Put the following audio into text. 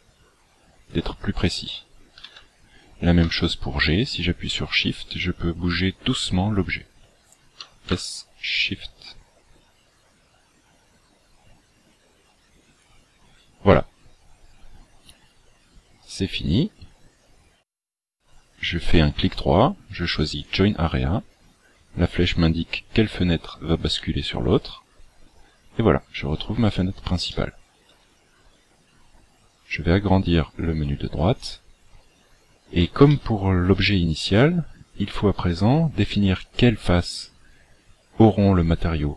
d'être plus précis. La même chose pour G, si j'appuie sur Shift, je peux bouger doucement l'objet. S, Shift. Voilà. C'est fini. Je fais un clic droit, je choisis Join Area. La flèche m'indique quelle fenêtre va basculer sur l'autre. Et voilà, je retrouve ma fenêtre principale. Je vais agrandir le menu de droite. Et comme pour l'objet initial, il faut à présent définir quelle face auront le matériau